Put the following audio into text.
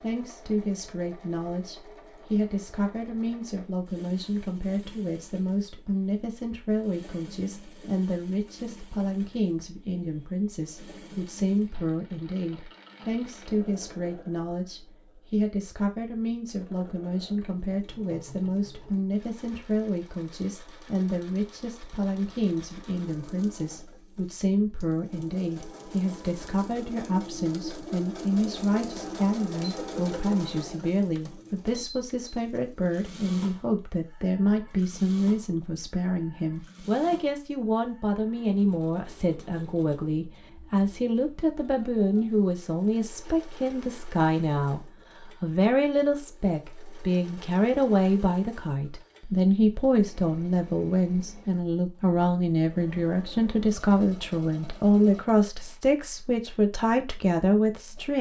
Thanks to his great knowledge, he had discovered a means of locomotion compared to which the most magnificent railway coaches and the richest palanquins of Indian princes would seem poor indeed. Thanks to his great knowledge, he had discovered a means of locomotion compared to which the most magnificent railway coaches and the richest palanquins of Indian princes would seem poor indeed. He has discovered your absence, and in his righteous anger will punish you severely. But this was his favorite bird, and he hoped that there might be some reason for sparing him. "Well, I guess you won't bother me any more," said Uncle Wiggily, as he looked at the baboon, who was only a speck in the sky now, a very little speck being carried away by the kite. Then he poised on level wings and looked around in every direction to discover the truant. Only crossed sticks which were tied together with string.